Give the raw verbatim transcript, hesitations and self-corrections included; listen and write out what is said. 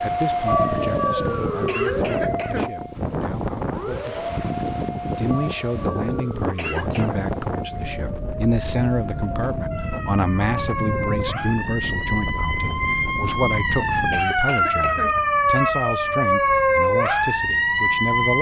At this point, the projectoscope out in the field of the ship, now out of focus control, dimly showed the landing party walking back towards the ship. In the center of the compartment, on a massively braced universal joint mounting, was what I took for the repeller generator, tensile strength and elasticity, which nevertheless